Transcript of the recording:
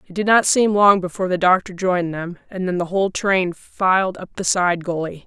It did not seem long before the doctor joined them, and then the whole train filed up the side gully.